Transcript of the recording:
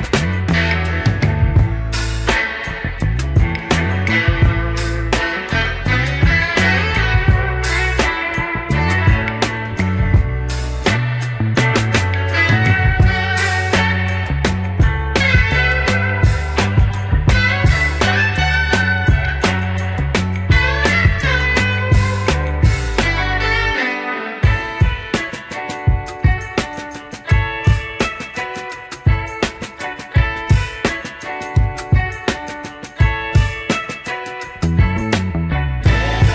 (no speech)